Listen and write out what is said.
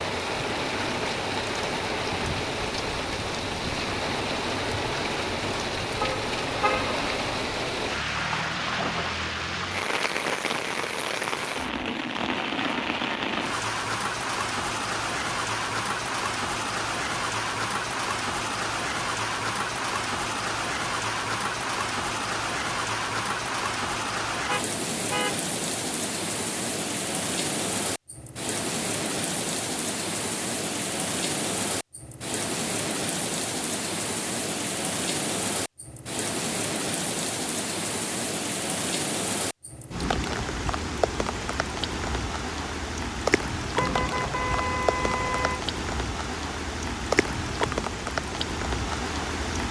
(no speech)